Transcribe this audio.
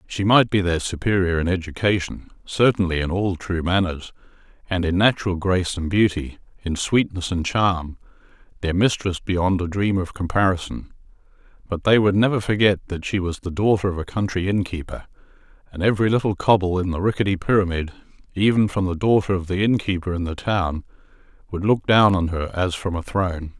She might be their superior in education, certainly in all true manners, and in natural grace and beauty, in sweetness and charm, their mistress beyond a dream of comparison. But they would never forget that she was the daughter of a country innkeeper, and every little cobble in the rickety pyramid, even from the daughter of the innkeeper in the town, would look down on her as from a throne.